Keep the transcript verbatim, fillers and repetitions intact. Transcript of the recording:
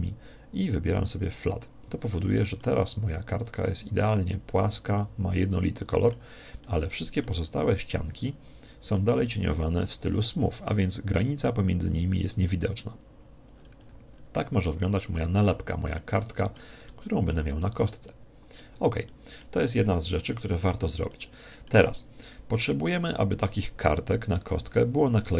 i wybieram sobie flat. To powoduje, że teraz moja kartka jest idealnie płaska, ma jednolity kolor, ale wszystkie pozostałe ścianki są dalej cieniowane w stylu smooth, a więc granica pomiędzy nimi jest niewidoczna. Tak może wyglądać moja nalepka, moja kartka, którą będę miał na kostce. Ok, to jest jedna z rzeczy, które warto zrobić. Teraz potrzebujemy, aby takich kartek na kostkę było naklejone